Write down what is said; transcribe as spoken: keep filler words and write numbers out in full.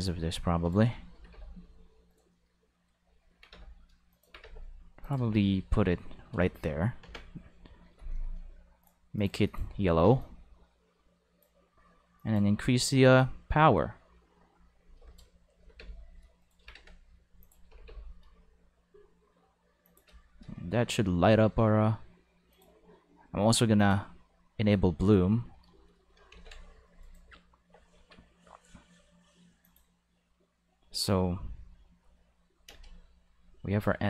of this, probably. Probably put it right there. Make it yellow. And then increase the uh, power. That should light up our... Uh, I'm also gonna enable bloom. So we have our